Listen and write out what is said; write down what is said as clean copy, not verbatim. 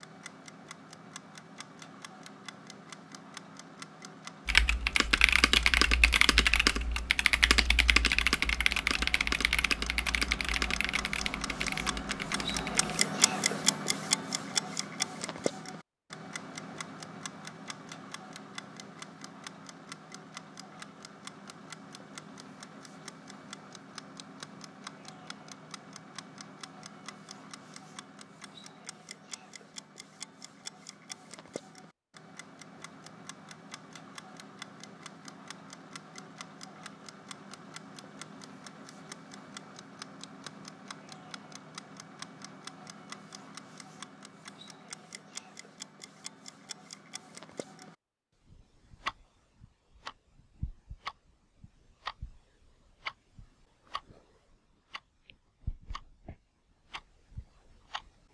(no speech)